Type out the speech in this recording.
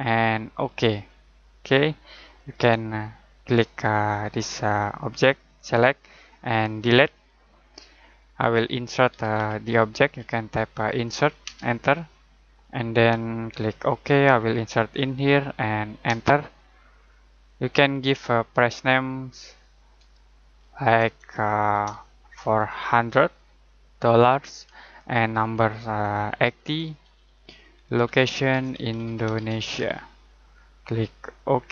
and OK. You can click this object, select and delete. I will insert the object. You can type insert, enter, and then click OK. I will insert in here and enter. You can give price names like $400 and number 80, location Indonesia. Click OK.